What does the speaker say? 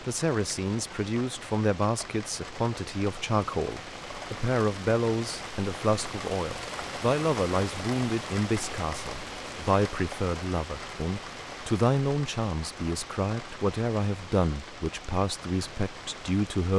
The Saracens produced from their baskets a quantity of charcoal, a pair of bellows and a flask of oil. Thy lover lies wounded in this castle, thy preferred lover. To thine own charms be ascribed whate'er I have done, which past respect due to her